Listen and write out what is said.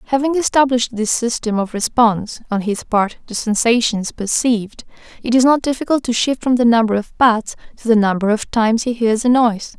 Having established this system of response on his part to sensations perceived, it is not difficult to shift from the number of pats to the number of times he hears a noise.